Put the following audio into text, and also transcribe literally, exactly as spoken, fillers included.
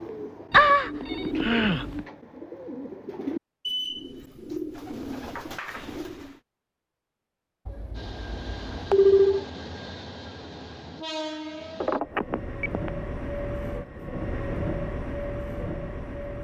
(no speech)